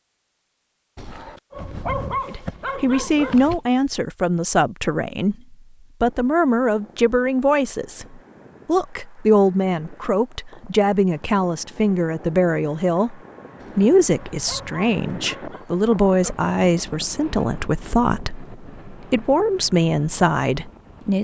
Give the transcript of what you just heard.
He received no answer from the subterrane, but the murmur of gibbering voices. "Look," the old man croaked, jabbing a calloused finger at the burial hill. "Music is strange." The little boy's eyes were scintillant with thought. "It warms me inside.